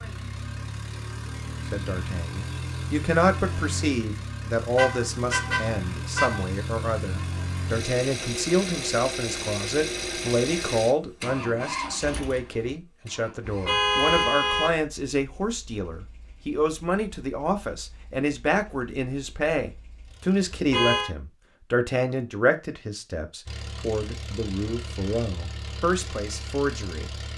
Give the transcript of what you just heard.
said D'Artagnan. "You cannot but perceive that all this must end some way or other." D'Artagnan concealed himself in his closet. Milady called, undressed, sent away Kitty, and shut the door. "One of our clients is a horse dealer. He owes money to the office, and is backward in his pay." As soon as Kitty left him, D'Artagnan directed his steps toward the Rue Férou. First place, forgery.